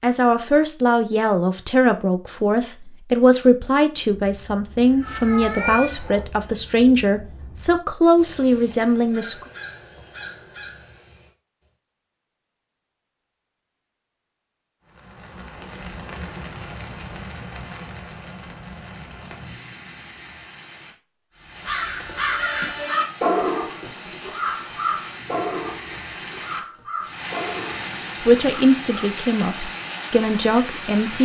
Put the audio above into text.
As our first loud yell of terror broke forth, it was replied to by something from near the bowsprit of the stranger, so closely resembling the which I instantly came up. Gannon Jock, empty